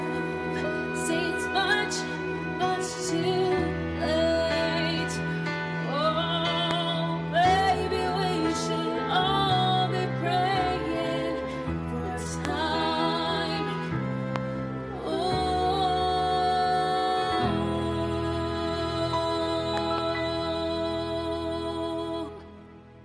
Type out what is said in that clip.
(no speech)